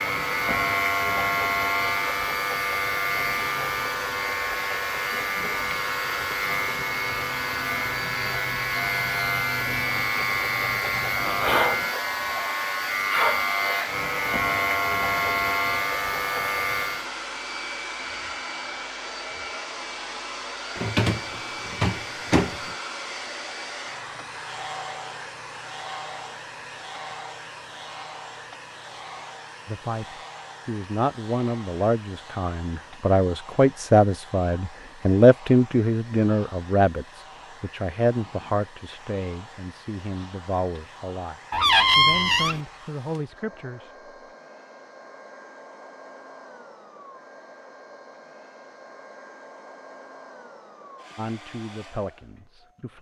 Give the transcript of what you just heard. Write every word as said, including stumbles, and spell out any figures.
The fight. He was not one of the largest kind, but I was quite satisfied, and left him to his dinner of rabbits, which I hadn't the heart to stay and see him devour alive. He then turned to the Holy Scriptures. Onto the pelicans.